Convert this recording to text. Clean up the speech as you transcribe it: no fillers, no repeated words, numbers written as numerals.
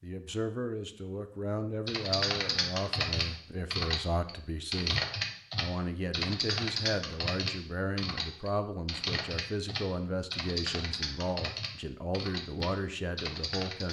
The observer is to look round every hour or oftenly if there is aught to be seen. I want to get into his head the larger bearing of the problems which our physical investigations involve, which altered the watershed of the whole country.